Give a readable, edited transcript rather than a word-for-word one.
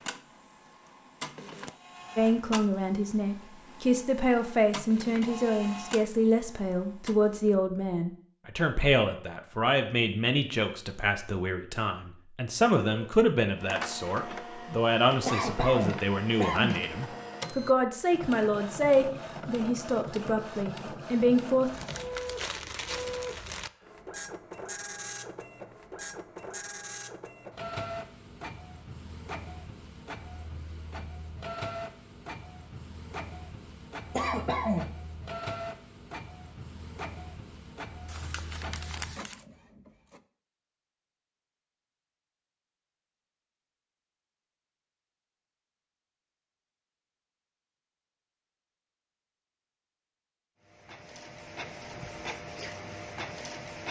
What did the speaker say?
Jane clung around his neck, kissed the pale face, and turned his own, scarcely less pale, towards the old man. I turned pale at that, for I have made many jokes to pass the weary time, and some of them could have been of that sort, though I had honestly supposed that they were new when I made them. For God's sake, my lord, say... Then he stopped abruptly, and being forced...